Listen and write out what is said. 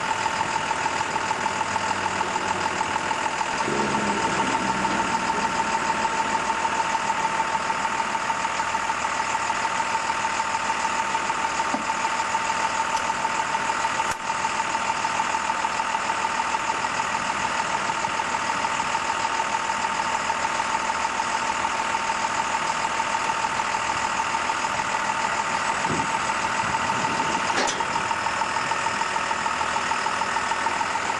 (no speech)